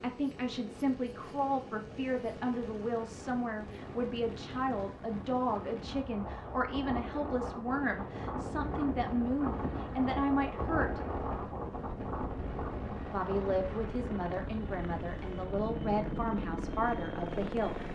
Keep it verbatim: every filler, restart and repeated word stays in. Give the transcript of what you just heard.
I think I should simply crawl for fear that under the wheel somewhere would be a child, a dog, a chicken, or even a helpless worm, something that moved and that I might hurt. Bobby lived with his mother and grandmother in the little red farmhouse farther up the hill.